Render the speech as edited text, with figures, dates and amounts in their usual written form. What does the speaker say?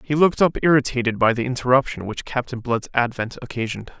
He looked up, irritated by the interruption which Captain Blood's advent occasioned.